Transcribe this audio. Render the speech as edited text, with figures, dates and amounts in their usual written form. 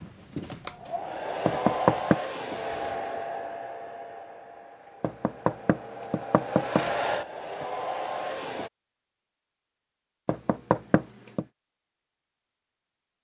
(no speech)